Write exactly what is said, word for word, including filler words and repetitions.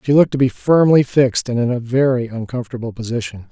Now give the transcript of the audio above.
She looked to be firmly fixed and in a very uncomfortable position.